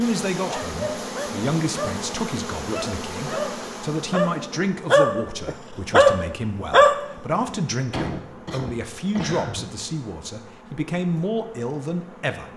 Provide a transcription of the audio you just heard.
As soon as they got home, the youngest prince took his goblet to the king, so that he might drink of the water, which was to make him well. But after drinking only a few drops of the sea water, he became more ill than ever.